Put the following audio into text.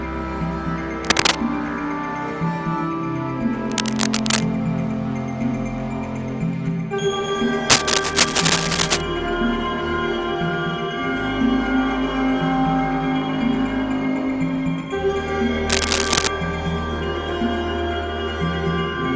(no speech)